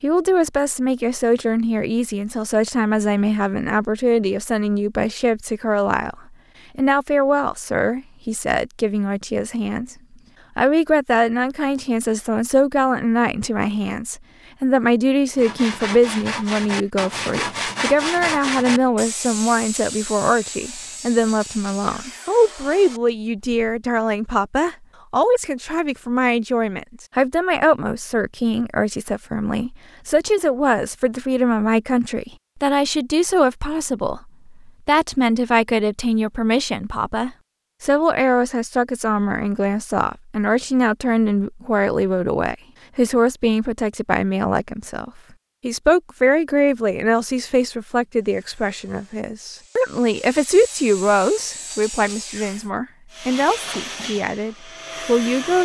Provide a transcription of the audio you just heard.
He will do his best to make your sojourn here easy until such time as I may have an opportunity of sending you by ship to Carlisle. And now farewell, sir, he said, giving Archie his hand. I regret that an unkind chance has thrown so gallant a knight into my hands, and that my duty to the king forbids me from letting you go free. The governor now had a meal with some wine set before Archie, and then left him alone. Oh, bravely, you dear, darling papa, always contriving for my enjoyment. I've done my utmost, Sir King, Archie said firmly, such as it was for the freedom of my country, that I should do so if possible. That meant if I could obtain your permission, papa. Several arrows had struck his armor and glanced off, and Archie now turned and quietly rode away, his horse being protected by a male like himself. He spoke very gravely, and Elsie's face reflected the expression of his. Certainly, if it suits you, Rose, replied Mr. Dinsmore. And Elsie, he added, will you go